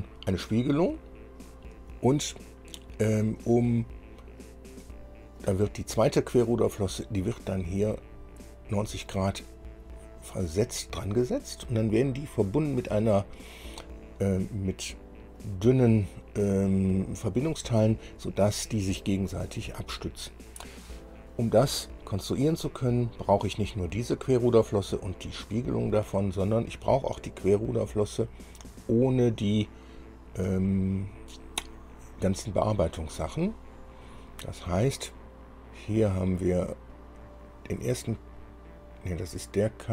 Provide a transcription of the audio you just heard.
eine Spiegelung und da wird die zweite Querruderflosse, die wird dann hier 90 Grad versetzt dran gesetzt und dann werden die verbunden mit einer mit dünnen Verbindungsteilen, sodass die sich gegenseitig abstützen. Um das konstruieren zu können, brauche ich nicht nur diese Querruderflosse und die Spiegelung davon, sondern ich brauche auch die Querruderflosse ohne die ganzen Bearbeitungssachen. Das heißt, hier haben wir den ersten, das ist der